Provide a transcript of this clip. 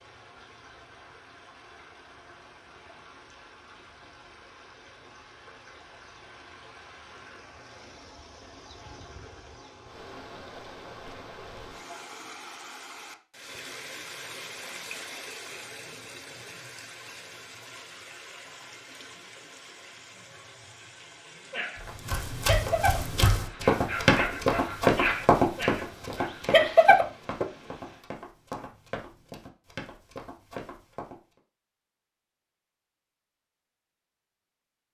(no speech)